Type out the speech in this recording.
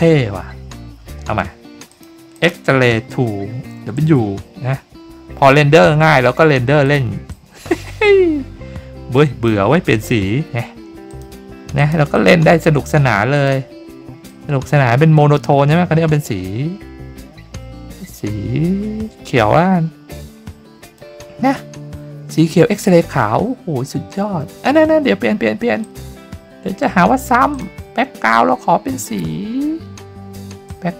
เท่ว่ะเอาใหม่ X-ray to W นะพอเรนเดอร์ง่ายแล้วก็เรนเดอร์เล่นเบื่อไว้เปลี่ยนสีนะเราก็เล่นได้สนุกสนานเลยสนุกสนานเป็นโมโนโทนใช่ไหมคราวนี้เอาเป็นสีเขียวนะสีเขียวเอ็กซเรย์ขาวโอ้โหสุดยอดนั่นเดี๋ยวเปลี่ยนเดี๋ยวจะหาว่าซ้ำแบ็คกราวด์เราขอเป็นสีแบ็ค